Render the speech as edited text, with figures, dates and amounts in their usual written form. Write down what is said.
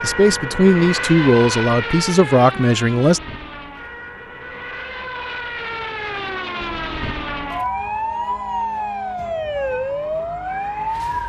The space between these two rolls allowed pieces of rock measuring less